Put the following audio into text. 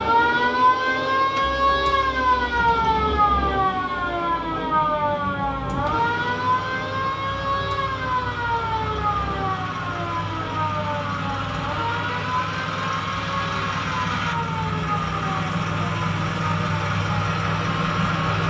(no speech)